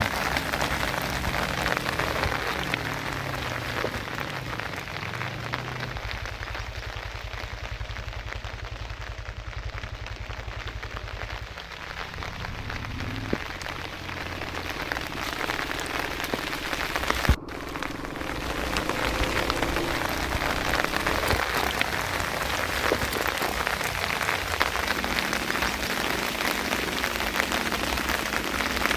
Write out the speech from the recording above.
(no speech)